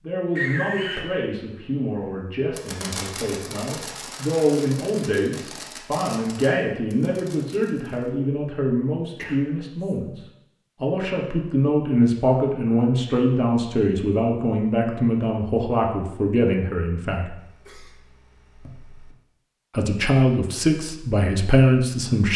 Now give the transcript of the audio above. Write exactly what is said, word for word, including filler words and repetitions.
There was no trace of humor or jesting in her face now, though in old days, fun and gaiety never deserted her even at her most earnest moments. Alyosha put the note in his pocket and went straight downstairs without going back to Madame Hochlaku, forgetting her in fact. As a child of six, by his parents, some